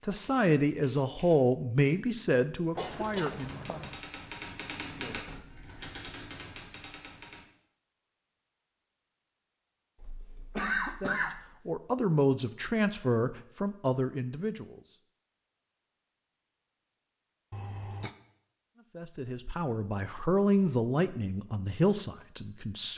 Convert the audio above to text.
society as a whole may be said to acquire income. Theft or other modes of transfer from other individuals. Manifested his power by hurling the lightning on the hillsides and consuming